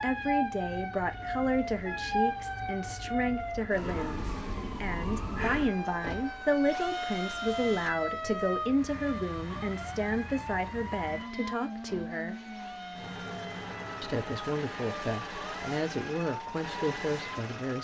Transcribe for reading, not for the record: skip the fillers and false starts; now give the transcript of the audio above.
Every day brought color to her cheeks and strength to her limbs, and by the little prince was allowed to go into her room and stand beside her bed to talk to her. Had this wonderful effect, and as it were, quenched their thirst by the very